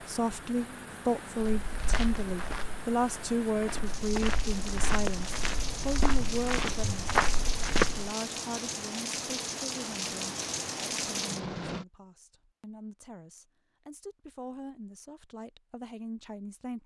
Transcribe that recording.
Softly, thoughtfully, tenderly, the last 2 words were breathed into the silence, holding a world of evidence. The large-hearted woman stood still remembering from the past, and on the terrace, and stood before her in the soft light of the hanging Chinese lantern.